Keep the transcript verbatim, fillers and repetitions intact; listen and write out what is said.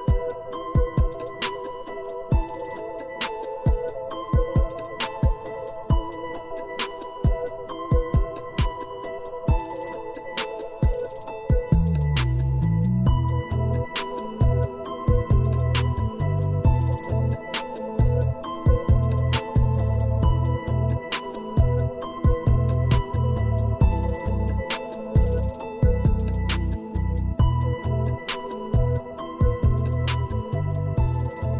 (no speech)